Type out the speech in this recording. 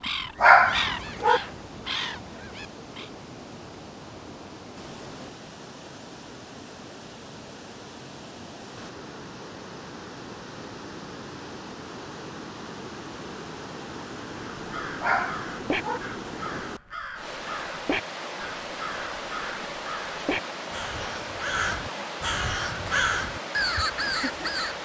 (no speech)